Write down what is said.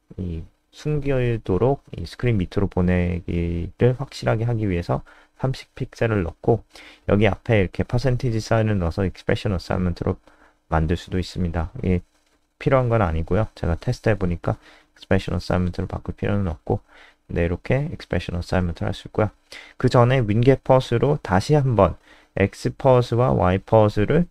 숨기도록 이 스크린 밑으로 보내기를 확실하게 하기 위해서 30픽셀을 넣고, 여기 앞에 이렇게 퍼센티지 사인을 넣어서 익스프레션 어사인먼트로 만들 수도 있습니다. 이게 필요한 건 아니고요. 제가 테스트 해보니까 익스프레션 어사인먼트로 바꿀 필요는 없고, 네, 이렇게 익스프레션 어사인먼트를 할 수 있고요. 그 전에 윈겟 퍼스로 다시 한번 X 퍼스와 Y 퍼스를